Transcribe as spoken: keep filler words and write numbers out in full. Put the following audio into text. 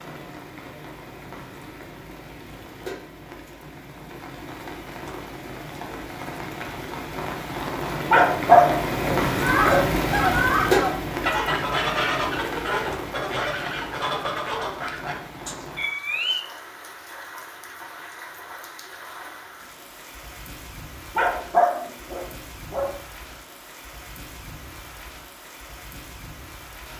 (no speech)